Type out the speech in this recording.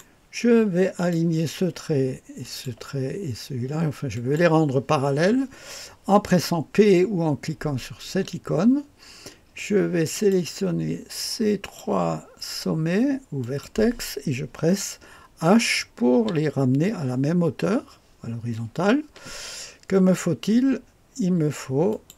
Je vais aligner ce trait et celui-là, enfin je vais les rendre parallèles en pressant P ou en cliquant sur cette icône. Je vais sélectionner ces 3 sommets ou vertex et je presse H pour les ramener à la même hauteur, à l'horizontale. Que me faut-il? Il me faut